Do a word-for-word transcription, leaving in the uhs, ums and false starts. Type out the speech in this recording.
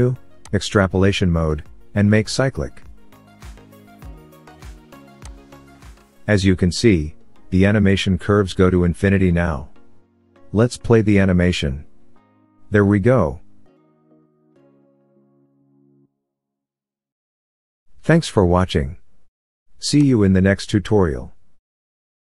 extrapolation mode, and make cyclic. As you can see, the animation curves go to infinity now. Let's play the animation. There we go. Thanks for watching. See you in the next tutorial.